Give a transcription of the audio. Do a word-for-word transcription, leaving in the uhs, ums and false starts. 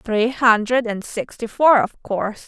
three hundred sixty-four, of course.